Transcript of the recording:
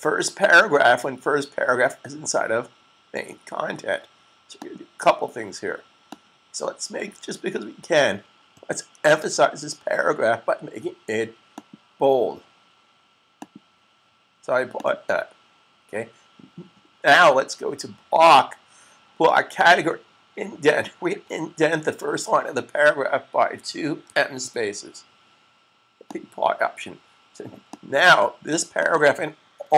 first paragraph when first paragraph is inside of main content. So we're going to do a couple things here. So let's make, just because we can, let's emphasize this paragraph by making it bold. So I bought that. Okay. Now let's go to block category indent. We indent the first line of the paragraph by 2 M spaces. The block option. So now this paragraph and